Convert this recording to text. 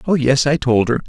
Oh yes, I told her.